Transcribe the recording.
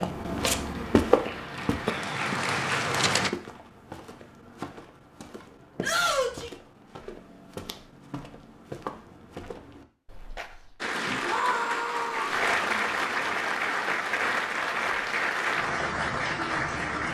(no speech)